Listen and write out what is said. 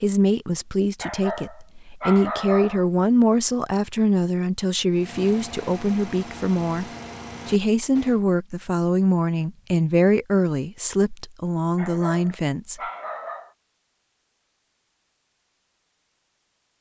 His mate was pleased to take it, and he carried her one morsel after another until she refused to open her beak for more. She hastened her work the following morning, and very early slipped along the line fence.